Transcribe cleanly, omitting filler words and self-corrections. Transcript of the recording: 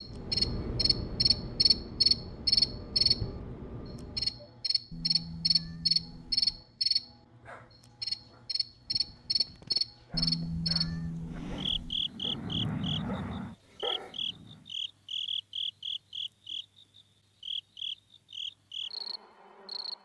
(no speech)